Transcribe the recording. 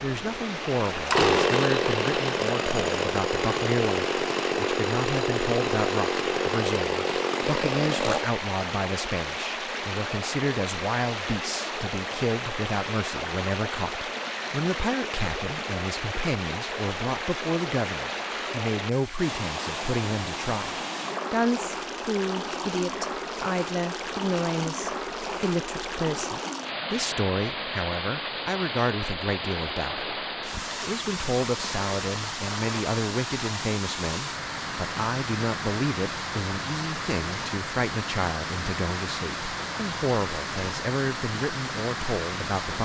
There's nothing horrible that has ever been written or told about the Buccaneer life which could not have been told about Rock, the Brazilian. Buccaneers were outlawed by the Spanish, and were considered as wild beasts to be killed without mercy whenever caught. When the pirate captain and his companions were brought before the governor, he made no pretense of putting them to trial. Dunce, fool, idiot, idler, ignoramus, illiterate person. This story, however, I regard with a great deal of doubt. It has been told of Saladin and many other wicked and famous men, but I do not believe it is an easy thing to frighten a child into going to sleep. Nothing horrible that has ever been written or told about the